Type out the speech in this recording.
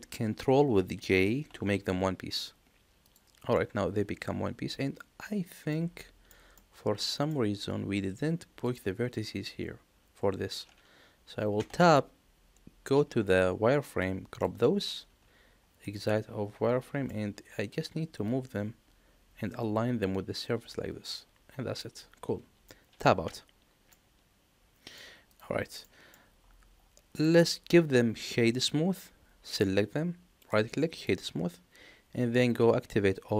Control with J to make them one piece. Alright, now they become one piece, and I think for some reason we didn't put the vertices here for this. So I will tap, go to the wireframe, crop those, exit of wireframe, and I just need to move them and align them with the surface like this. And that's it. Cool. Tab out. Alright. Let's give them shade smooth. Select them, right click, shade smooth, and then go activate all